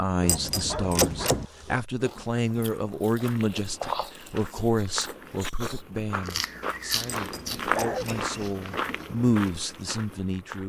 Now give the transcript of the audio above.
eyes the stars, after the clangor of organ majestic, or chorus, or perfect band, silent throughout my soul, moves the symphony true.